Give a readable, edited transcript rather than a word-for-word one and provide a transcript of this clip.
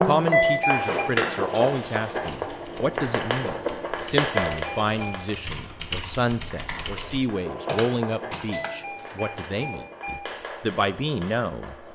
Common teachers or critics are always asking, what does it mean? Symphony, fine musician, or sunset, or sea waves rolling up the beach, what do they mean? That by being known,